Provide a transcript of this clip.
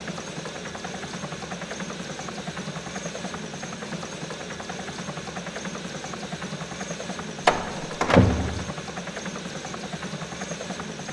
(no speech)